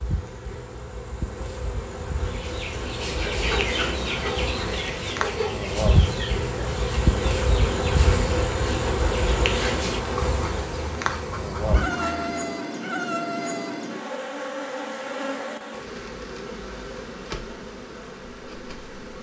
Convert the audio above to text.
(no speech)